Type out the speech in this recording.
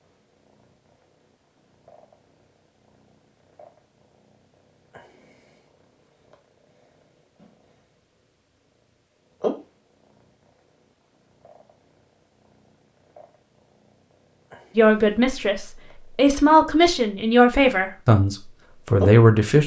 Oh, your good mistress, a small commission in your favour. Sons, for they were deficient